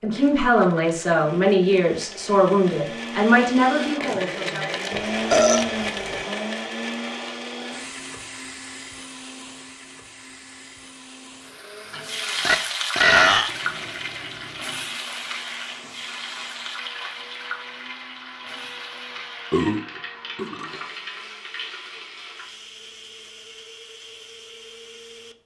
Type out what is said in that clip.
And King Pellam lay so many years, sore wounded, and might never be whole.